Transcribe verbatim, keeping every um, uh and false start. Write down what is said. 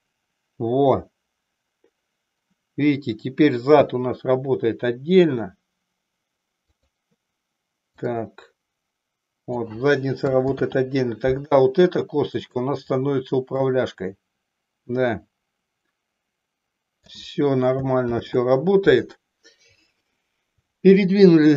Вот. Видите, теперь зад у нас работает отдельно. Так. Вот, задница работает отдельно. Тогда вот эта косточка у нас становится управляшкой. Да. Все нормально, все работает. Передвинули